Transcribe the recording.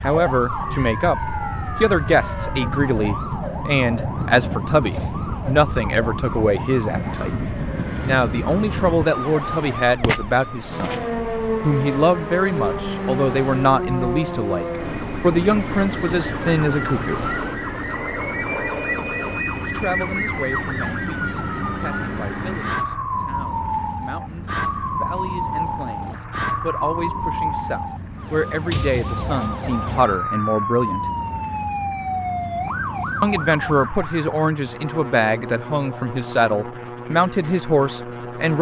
However, to make up, the other guests ate greedily, and as for Tubby, nothing ever took away his appetite. Now, the only trouble that Lord Tubby had was about his son, whom he loved very much, although they were not in the least alike, for the young prince was as thin as a cuckoo. He traveled in his way for many weeks, passing by villages, towns, mountains, valleys, and plains, but always pushing south, where every day the sun seemed hotter and more brilliant. The young adventurer put his oranges into a bag that hung from his saddle, mounted his horse, and